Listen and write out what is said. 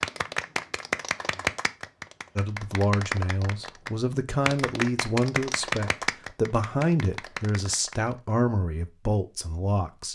studded with large males, was of the kind that leads one to expect that behind it there is a stout armory of bolts and locks,